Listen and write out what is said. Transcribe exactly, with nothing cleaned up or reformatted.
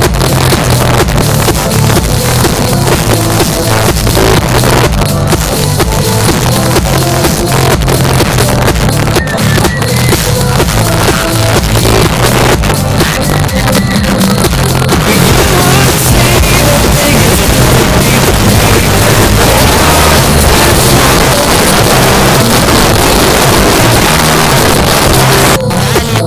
(no speech)